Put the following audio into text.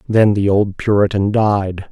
Then the old Puritan died.